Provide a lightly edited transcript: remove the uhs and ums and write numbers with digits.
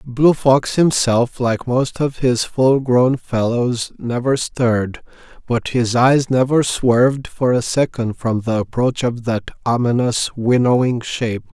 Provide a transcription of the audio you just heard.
Blue Fox himself, like most of his full-grown fellows, never stirred, but his eyes never swerved for a second from the approach of that ominous, winnowing shape.